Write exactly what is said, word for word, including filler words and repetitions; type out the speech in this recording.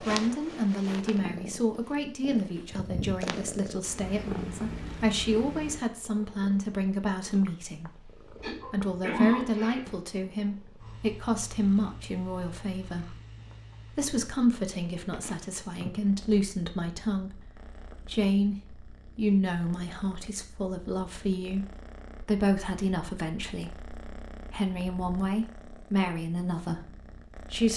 Brandon and the Lady Mary saw a great deal of each other during this little stay at Windsor, as she always had some plan to bring about a meeting, and although very delightful to him, it cost him much in royal favour. This was comforting if not satisfying, and loosened my tongue. Jane, you know my heart is full of love for you. They both had enough eventually. Henry in one way, Mary in another. She's